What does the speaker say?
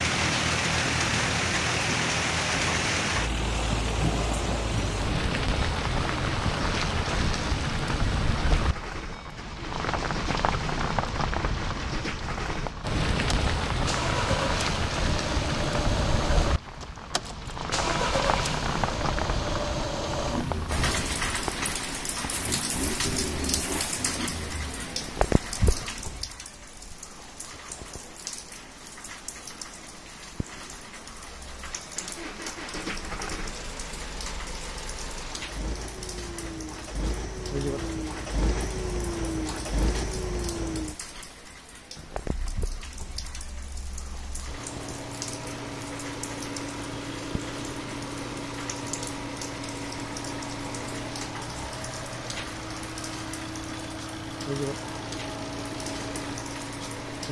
(no speech)